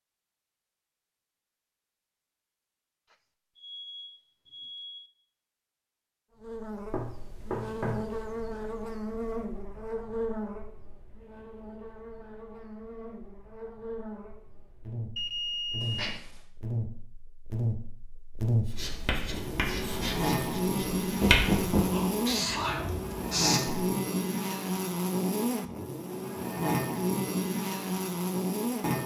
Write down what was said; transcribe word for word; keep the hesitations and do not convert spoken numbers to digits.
(no speech)